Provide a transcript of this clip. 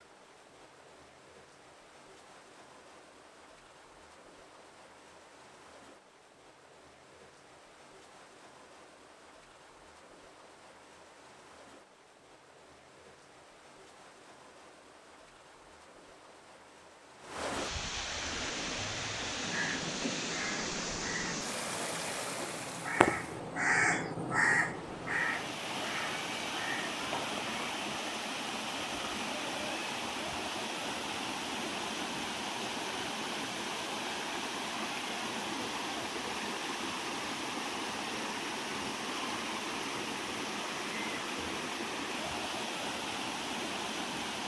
(no speech)